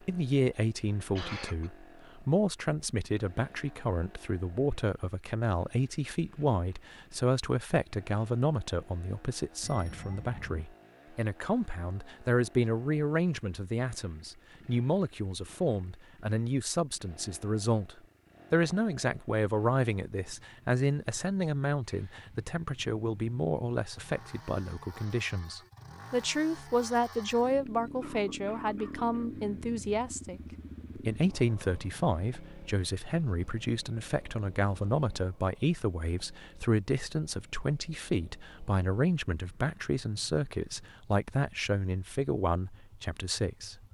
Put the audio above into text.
In the year 1842, Morse transmitted a battery current through the water of a canal 80 feet wide so as to effect a galvanometer on the opposite side from the battery. In a compound, there has been a rearrangement of the atoms, new molecules are formed, and a new substance is the result. There is no exact way of arriving at this, as in ascending a mountain, the temperature will be more or less affected by local conditions. The truth was that the joy of Barkilphedro had become enthusiastic. In 1835, Joseph Henry produced an effect on a galvanometer by ether waves through a distance of 20 feet by an arrangement of batteries and circuits like that shown in Figure 1, Chapter 6.